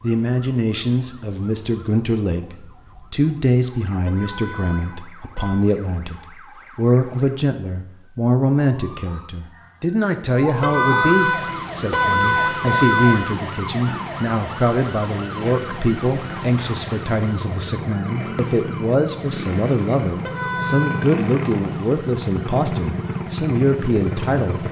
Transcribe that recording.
The Imaginations of Mr. Gunter Lake, 2 days behind Mr. Grammont upon the Atlantic, were of a gentler, more romantic character. "Didn't I tell you how it would be?" said Harry, as he re-entered the kitchen, now crowded by the work people, anxious for tidings of the sick man. "If it was for some other lover, some good-looking, worthless impostor, some European title